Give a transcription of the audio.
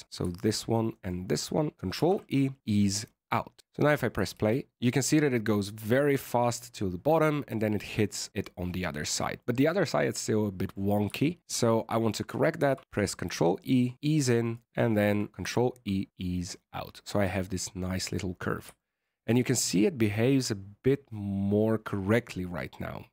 So this one and this one, Control E, ease out. So now if I press play, you can see that it goes very fast to the bottom and then it hits it on the other side. But the other side is still a bit wonky. So I want to correct that, press Control E, ease in, and then Control E, ease out. So I have this nice little curve. And you can see it behaves a bit more correctly right now.